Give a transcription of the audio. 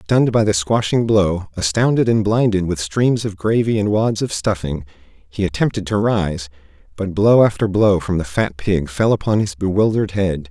Stunned by the squashing blow, astounded and blinded with streams of gravy and wads of stuffing, he attempted to rise, but blow after blow from the fat pig fell upon his bewildered head.